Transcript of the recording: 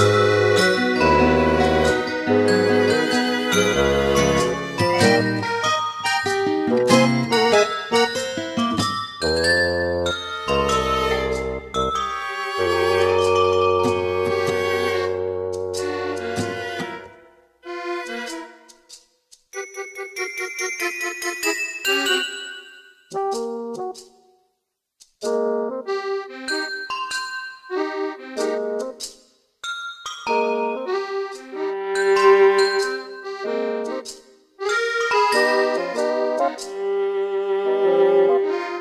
(no speech)